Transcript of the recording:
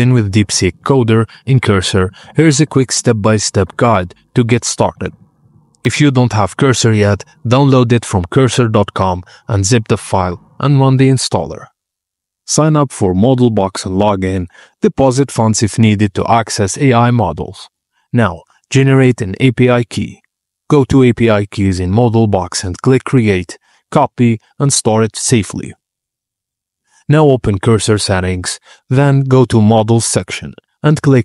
with DeepSeek Coder in Cursor, here's a quick step-by-step guide to get started. If you don't have Cursor yet, download it from cursor.com and zip the file and run the installer. Sign up for ModelBox and log in. Deposit funds if needed to access AI models. Now, generate an API key. Go to API keys in ModelBox and click Create, copy, and store it safely. Now open Cursor settings, then go to Models section and click